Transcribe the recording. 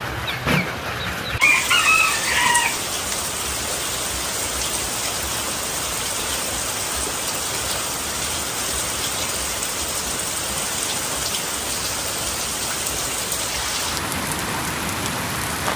(no speech)